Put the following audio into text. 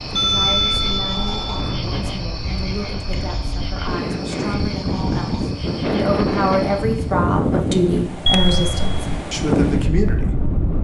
The desire to see Natalie Hoffman once more, and the look into the depths of her eyes was stronger than all else, and overpowered every throb of duty and resistance. Within the community.